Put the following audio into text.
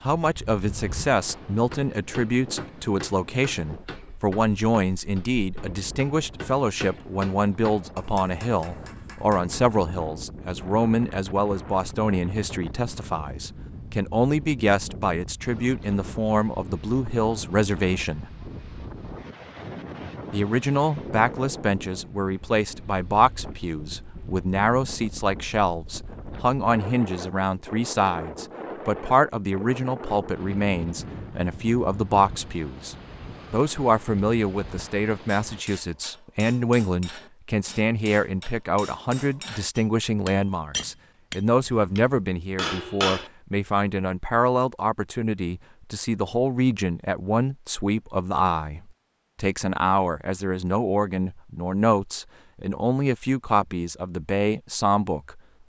How much of its success Milton attributes to its location, for one joins, indeed, a distinguished fellowship when one builds upon a hill, or on several hills, as Roman as well as Bostonian history testifies, can only be guessed by its tribute in the form of the Blue Hills Reservation. The original backless benches were replaced by box pews with narrow seats-like shelves, hung on hinges around three sides, but part of the original pulpit remains, and a few of the box pews. Those who are familiar with the state of Massachusetts and New England can stand here and pick out 100 distinguishing landmarks, and those who have never been here before may find an unparalleled opportunity to see the whole region at one sweep of the eye. It takes an hour, as there is no organ nor notes, and only a few copies of the Bay Psalm Book,